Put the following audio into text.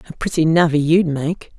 A pretty navvy you'd make.